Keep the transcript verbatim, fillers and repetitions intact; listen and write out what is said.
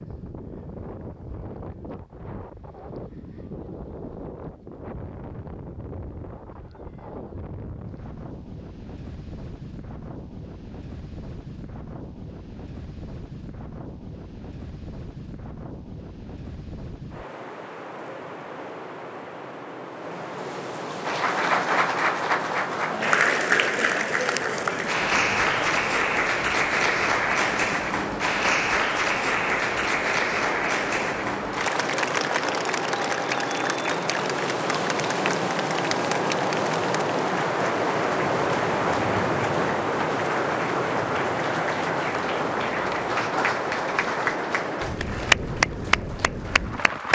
(no speech)